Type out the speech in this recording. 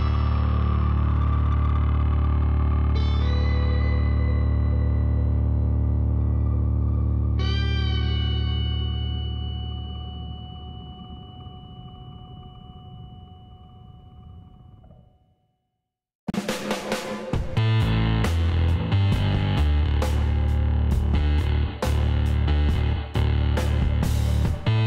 (no speech)